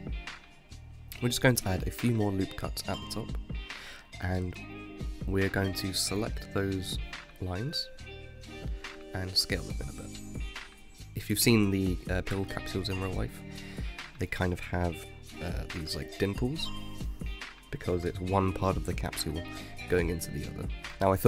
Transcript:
We're just going to add a few more loop cuts at the top, and we're going to select those lines and scale them in a bit. If you've seen the pill capsules in real life, they kind of have these like dimples, because it's one part of the capsule going into the other. Now I thought